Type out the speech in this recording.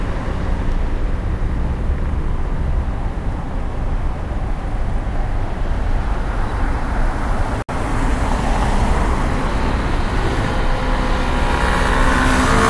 (no speech)